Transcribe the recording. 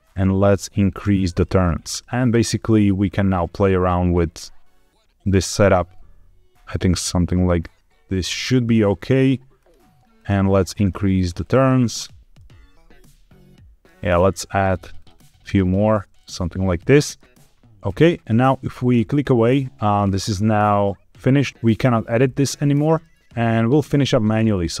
and let's increase the turns. And basically we can now play around with this setup. I think something like this should be okay. And let's increase the turns. Yeah, let's add a few more, something like this. Okay, and now if we click away, this is now finished. We cannot edit this anymore, and we'll finish up manually. So